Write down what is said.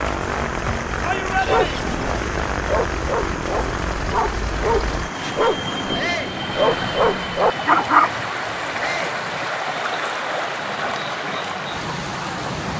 Are you ready? Hey! Hey!